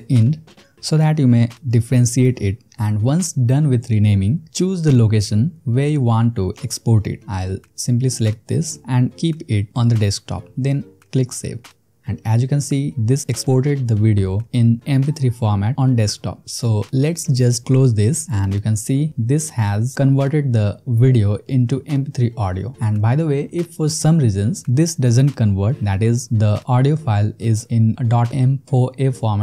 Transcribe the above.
int so that you may differentiate it, and once done with renaming, choose the location where you want to export it. I'll simply select this and keep it on the desktop, then click save. And as you can see, this exported the video in MP3 format on desktop. So let's just close this, and you can see this has converted the video into MP3 audio. And by the way, if for some reasons this doesn't convert, that is the audio file is in a .m4a format,